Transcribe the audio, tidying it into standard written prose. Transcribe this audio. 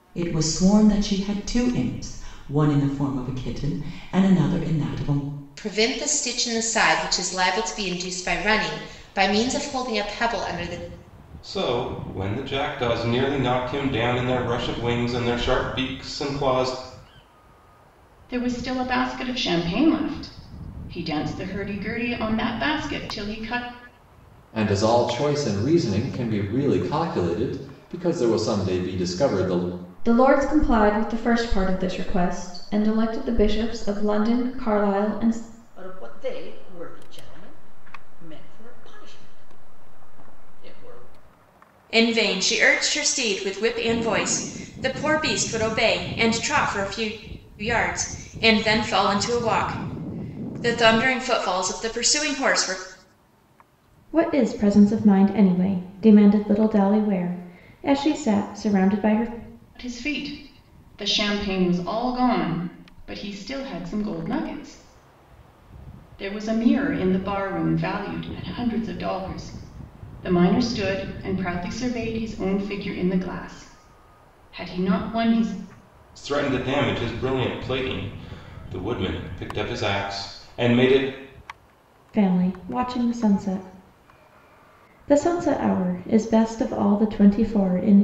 It was sworn that she had 2 imps, one in the form of a kitten and another in that of a... Prevent the stitch in the side, which is liable to be induced by running, by means of holding a pebble under the... So, when the jackdaws nearly knocked him down in their rush of wings and their sharp beaks and claws, there was still a basket of champagne left. He danced the hurdy-gurdy on that basket till he cut... And as all choice and reasoning can be really calculated, because there will someday be discovered the Lords complied with the first part of this request, and elected the bishops of London, Carlisle, and... But of what they, worthy gentlemen, meant for a punishment. It were... In vain she urged her steed with whip and voice. The poor beast would obey, and trot for a few yards, and then fall into a walk. The thundering footfalls of the pursuing horse were... What is presence of mind, anyway? Demanded little Dolly Ware, as she sat, surrounded by her... At his feet. The champagne was all gone, but he still had some gold nuggets. There was a mirror in the bar-room valued at hundreds of dollars. The miner stood and proudly surveyed his own figure in the glass. Had he not won his... Threatened to damage his brilliant plating, the woodman picked up his axe and made it... Family, watching the sunset. The sunset hour is best of all the 24 in